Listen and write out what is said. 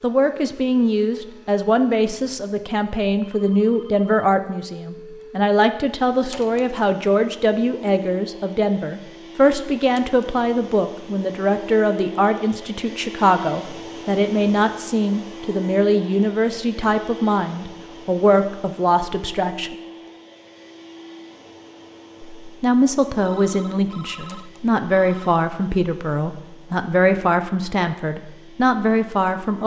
The work is being used as one basis of the campaign for the new Denver Art Museum, and I like to tell the story of how George W. Eggers of Denver first began to apply the book when the director of the Art Institute Chicago, that it may not seem to the merely university type of mind a work of lost abstraction. Now Mistletoe was in Lincolnshire, not very far from Peterborough, not very far from Stanford, not very far from